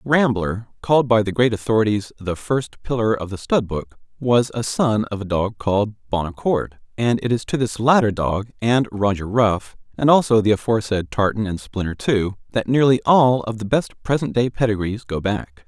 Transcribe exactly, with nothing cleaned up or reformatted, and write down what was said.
Rambler, called by the great authorities the first pillar of the stud book, was a son of a dog called Bon Accord, and it is to this latter dog and Roger Ruff, and also the aforesaid Tartan and Splinter too, that nearly all of the best present-day pedigrees go back.